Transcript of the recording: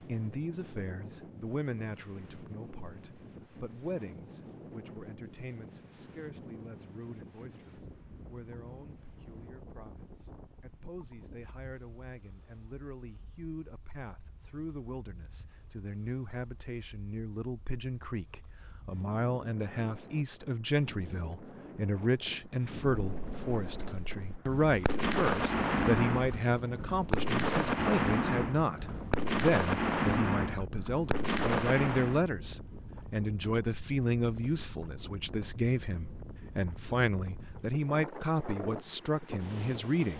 In these affairs the women naturally took no part, but weddings, which were entertainments scarcely less rude and boisterous, were their own peculiar province. At Posies they hired a wagon and literally hewed a path through the wilderness to their new habitation near Little Pigeon Creek, 1.5 miles east of Gentryville, in a rich and fertile forest country. To write, first, that he might have an accomplishments his playmates had not, then that he might help his elders by writing their letters, and enjoy the feeling of usefulness which this gave him, and finally that he might copy what struck him in his reading,